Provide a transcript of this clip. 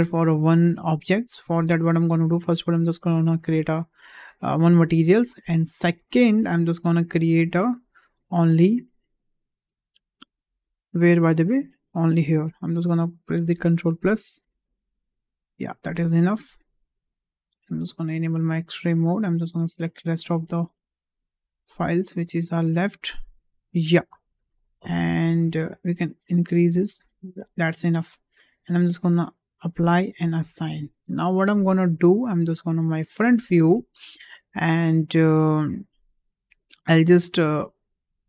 for one objects. For that, what I'm going to do, first of all, I'm just going to create a one materials, and second, I'm just going to create a only, where by the way, only here. I'm just going to press the Ctrl+. Yeah, that is enough. I'm just going to enable my X-ray mode. I'm just going to select rest of the files which is our left. Yeah, and we can increase this. That's enough. And I'm just going to apply and assign. Now what I'm going to do, I'm just going to my front view, and I'll just